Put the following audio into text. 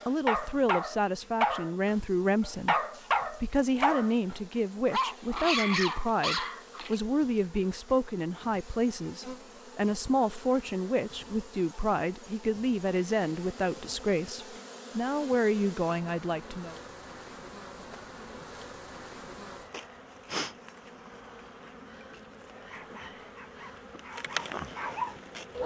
A little thrill of satisfaction ran through Remsen, because he had a name to give which, without undue pride, was worthy of being spoken in high places, and a small fortune which, with due pride, he could leave at his end without disgrace. Now where are you going, I'd like to know?